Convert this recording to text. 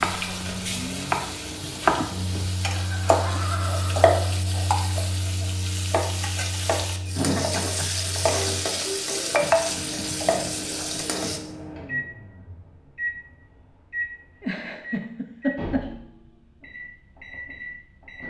(no speech)